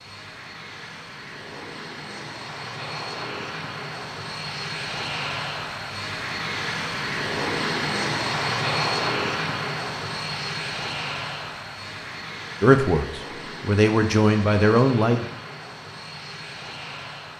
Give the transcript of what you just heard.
earthwards, where they were joined by their own light